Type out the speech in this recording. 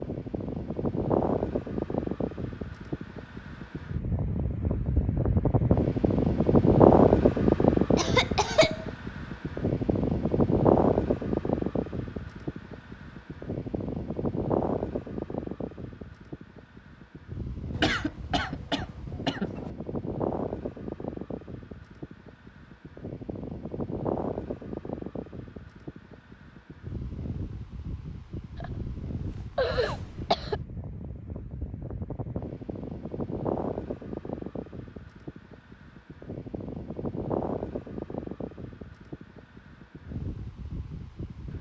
(no speech)